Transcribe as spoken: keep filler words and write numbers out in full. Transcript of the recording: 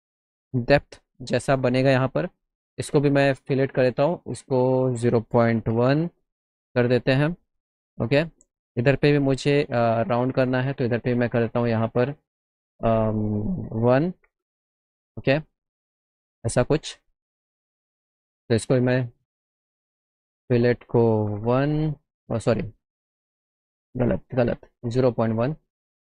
Depth जैसा बनेगा यहाँ पर, इसको भी मैं फिलेट कर देता हूँ, इसको ज़ीरो पॉइंट वन कर देते हैं। ओके, इधर पे भी मुझे राउंड करना है तो इधर पे मैं कर देता हूँ यहाँ पर वन। ओके, ऐसा कुछ, तो इसको मैं फिलेट को वन, सॉरी गलत गलत ज़ीरो पॉइंट वन